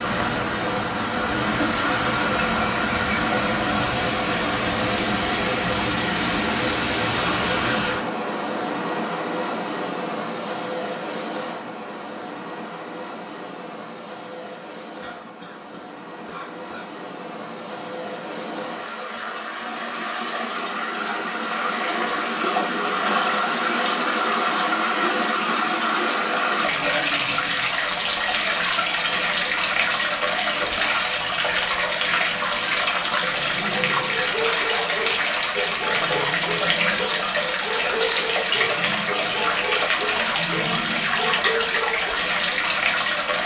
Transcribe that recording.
(no speech)